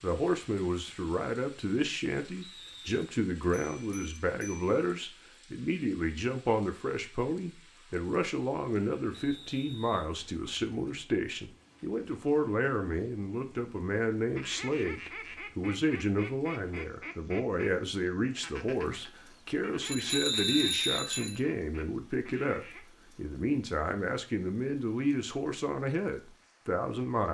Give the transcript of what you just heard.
The horseman was to ride up to this shanty, jump to the ground with his bag of letters, immediately jump on the fresh pony, and rush along another 15 miles to a similar station. He went to Fort Laramie and looked up a man named Slade, who was agent of the line there. The boy, as they reached the horse, carelessly said that he had shot some game and would pick it up, in the meantime asking the men to lead his horse on ahead, 1,000 miles.